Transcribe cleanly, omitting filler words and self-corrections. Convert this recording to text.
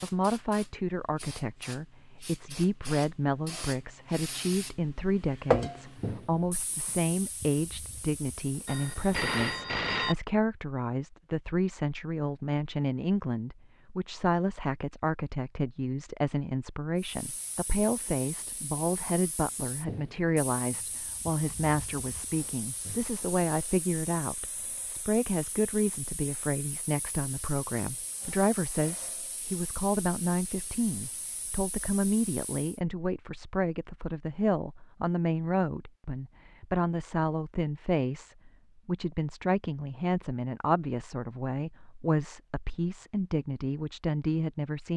Of modified Tudor architecture, its deep red mellowed bricks had achieved in 3 decades almost the same aged dignity and impressiveness as characterized the 3-century-old mansion in England which Silas Hackett's architect had used as an inspiration. A pale-faced, bald-headed butler had materialized while his master was speaking. "This is the way I figure it out. Sprague has good reason to be afraid he's next on the program. The driver says he was called about 9:15, told to come immediately and to wait for Sprague at the foot of the hill on the main road. But on the sallow, thin face, which had been strikingly handsome in an obvious sort of way, was a peace and dignity which Dundee had never seen